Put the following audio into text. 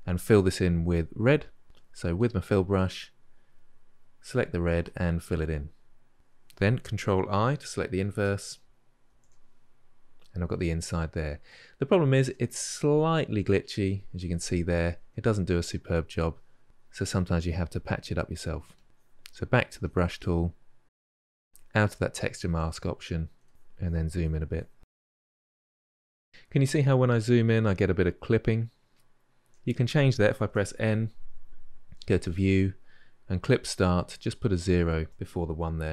and fill this in with red. So with my fill brush, select the red and fill it in. Then Control-I to select the inverse, and I've got the inside there. The problem is it's slightly glitchy, as you can see there. It doesn't do a superb job, so sometimes you have to patch it up yourself. So back to the brush tool, out of that texture mask option, and then zoom in a bit. Can you see how when I zoom in I get a bit of clipping? You can change that if I press N, go to View, and Clip Start, just put a 0 before the 1 there.